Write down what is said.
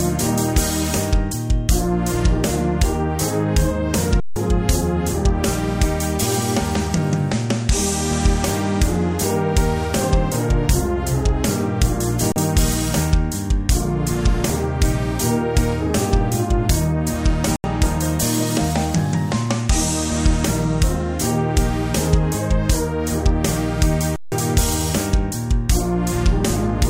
(no speech)